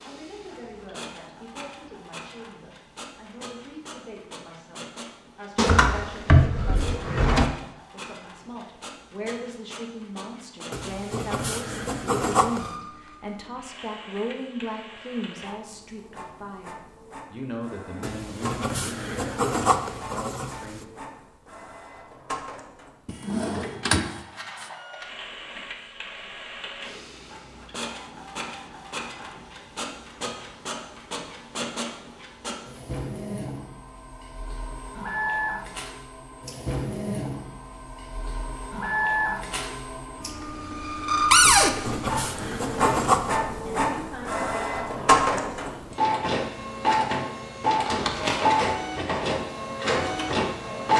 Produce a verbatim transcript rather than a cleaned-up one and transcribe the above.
I remember very well that he walked into my chamber and held a brief debate with myself as to whether I should think about it or something small. Where was the shrieking monster that ran without horses through the wind and tossed back rolling black plumes all streaked with fire? You know that the men